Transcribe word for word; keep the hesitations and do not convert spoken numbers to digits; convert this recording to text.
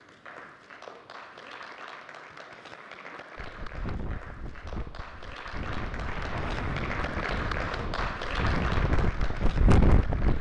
(no speech)